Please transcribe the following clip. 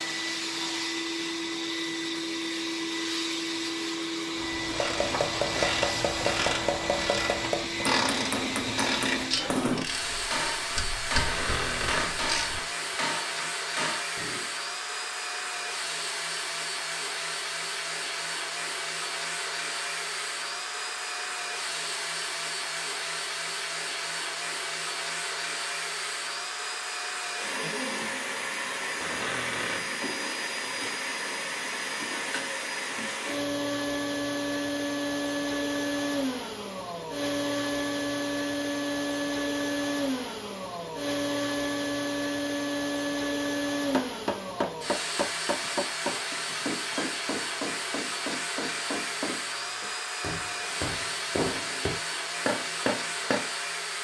(no speech)